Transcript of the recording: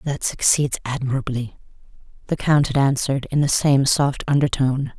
"That succeeds admirably," the Count had answered in the same soft undertone.